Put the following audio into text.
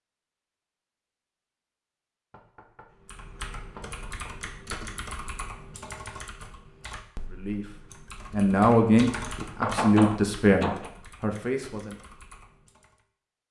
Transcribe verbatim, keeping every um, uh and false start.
Relief. And now again, absolute despair. Her face wasn't...